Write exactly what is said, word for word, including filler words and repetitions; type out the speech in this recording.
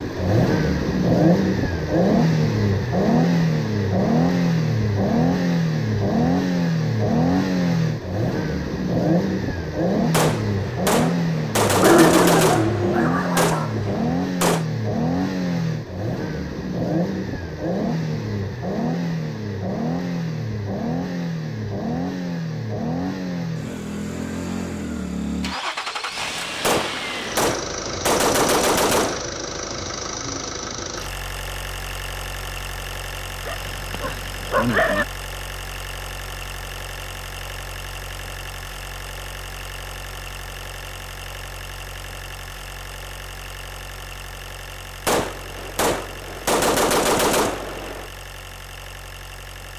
(no speech)